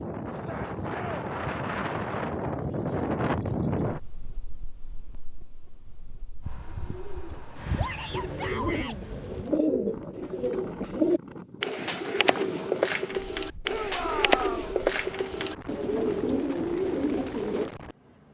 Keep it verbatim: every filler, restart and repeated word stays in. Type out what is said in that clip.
What are you doing?